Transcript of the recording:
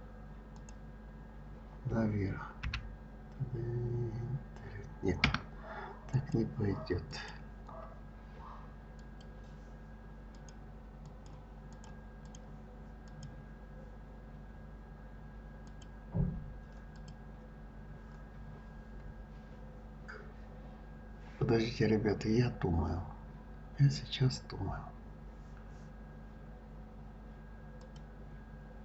наверх. Нет, так не пойдет. Подождите, ребята, я думаю. Я сейчас думаю.